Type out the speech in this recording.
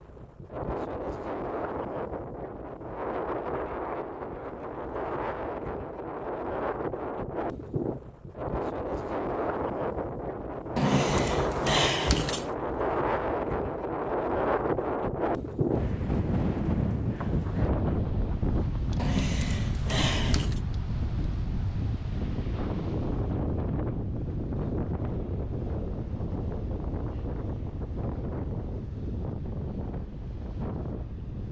So this is so this is